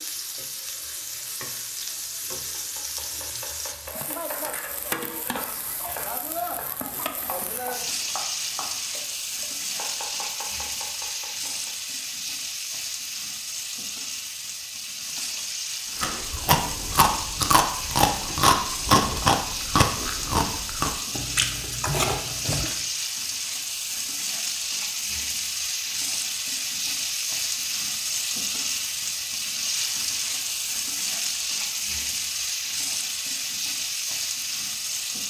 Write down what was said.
(no speech)